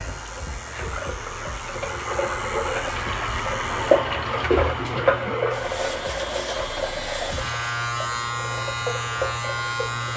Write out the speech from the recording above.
(no speech)